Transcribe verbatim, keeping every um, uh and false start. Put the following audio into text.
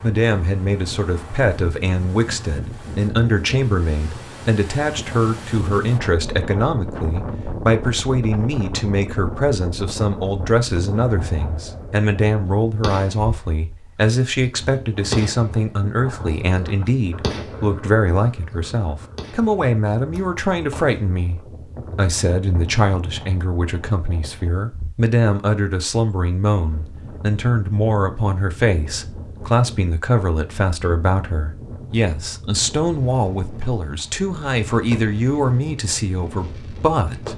Madame had made a sort of pet of Anne Wickstead, an under-chambermaid, and attached her to her interest economically by persuading me to make her presents of some old dresses and other things, and Madame rolled her eyes awfully, as if she expected to see something unearthly, and, indeed, looked very like it herself. "Come away, madam, you are trying to frighten me," I said in the childish anger which accompanies fear. Madame uttered a slumbering moan, and turned more upon her face, clasping the coverlet faster about her. "Yes, a stone wall with pillars, too high for either you or me to see over, but,"